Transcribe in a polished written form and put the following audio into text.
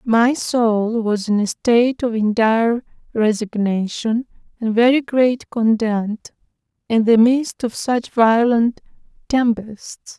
My soul was in a state of entire resignation and very great content in the midst of such violent tempests.